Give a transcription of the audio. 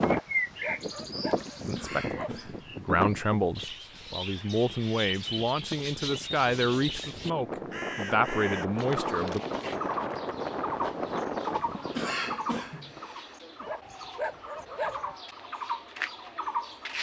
Spectacle. The ground trembled, while these molten waves, launching into the sky their wreaths of smoke, evaporated the moisture of the...